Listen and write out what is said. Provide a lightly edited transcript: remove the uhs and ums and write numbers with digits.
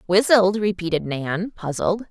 Whistled, repeated Nan, puzzled.